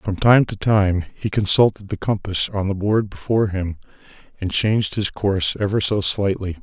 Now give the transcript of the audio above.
From time to time he consulted the compass on the board before him and changed his course ever so slightly.